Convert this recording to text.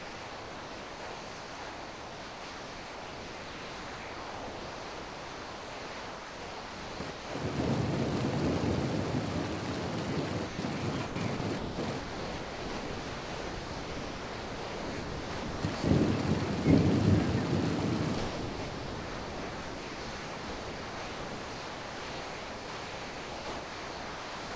(no speech)